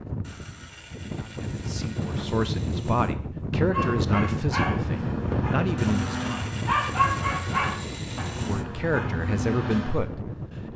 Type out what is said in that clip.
God didn't seek for source in his body. Character is not a physical thing, not even in his mind. The word character has ever been put.